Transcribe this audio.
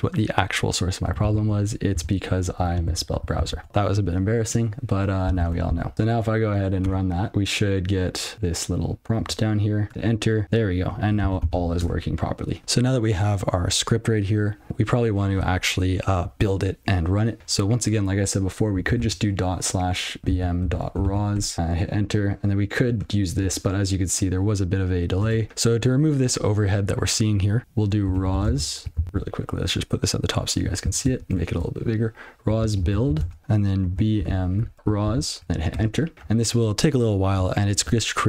what the actual source of my problem was. It's because I misspelled browser. That was a bit embarrassing, but now we all know. So now if I go ahead and run that, we should get this little prompt down here to enter. There we go. And now all is working properly. So now that we have our script right here, we probably want to actually build it and run it. So once again, like I said before, we could just do ./bm.rawls, hit enter, and then we could use this, but as you can see, there was a bit of a delay. So to remove this overhead that we're seeing here, we'll do raws really quickly. Let's just put this at the top so you guys can see it and make it a little bit bigger. Raws build, and then bm raws, and hit enter. And this will take a little while, and it's just